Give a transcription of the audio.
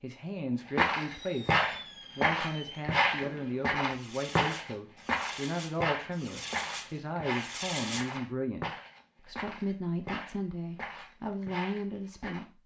His hands gracefully placed, one upon his hat, the other in the opening of his white waistcoat, were not at all tremulous. His eye was calm and even brilliant. Struck midnight that Sunday. I was lying under the spell.